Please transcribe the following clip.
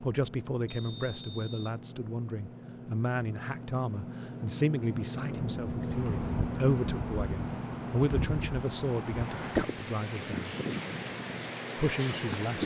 or just before they came abreast of where the lad stood wondering, a man in hacked armour, and seemingly beside himself with fury, overtook the waggons, and with the truncheon of a sword began to cut the drivers down. Pushing through the last